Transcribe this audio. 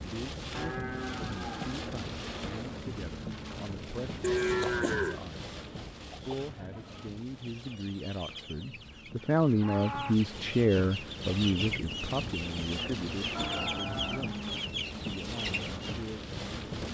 These organs are in two tracts linked together on the freshwater side. Bull had obtained his degree at Oxford, the founding of whose chair of music is popularly attributed to Edward Wright, the owner of Puritan